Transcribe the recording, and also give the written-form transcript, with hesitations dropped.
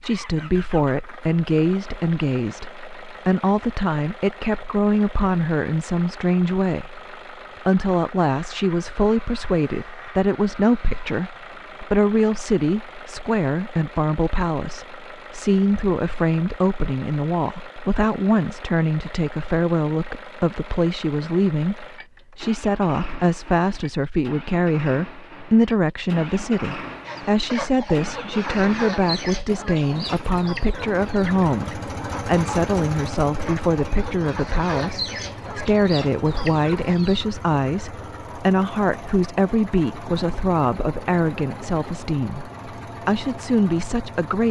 She stood before it and gazed, and all the time it kept growing upon her in some strange way, until at last she was fully persuaded that it was no picture, but a real city, square and marble palace, seen through a framed opening in the wall. Without once turning to take a farewell look of the place she was leaving, she set off, as fast as her feet would carry her, in the direction of the city. As she said this, she turned her back with disdain upon the picture of her home, and settling herself before the picture of the palace, stared at it with wide, ambitious eyes, and a heart whose every beat was a throb of arrogant self-esteem. "I should soon be such a great